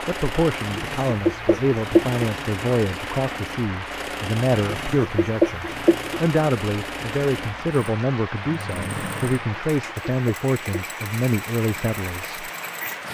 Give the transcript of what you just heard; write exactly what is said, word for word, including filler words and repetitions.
What proportion of the colonists were able to finance their voyage across the sea is a matter of pure conjecture. Undoubtedly, a very considerable number could do so, for we can trace the family fortunes of many early settlers.